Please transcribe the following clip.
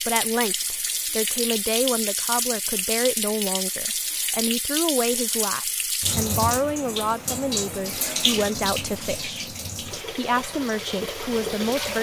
But at length there came a day when the cobbler could bear it no longer, and he threw away his lath, and borrowing a rod from a neighbor, he went out to fish. He asked the merchant, who was the most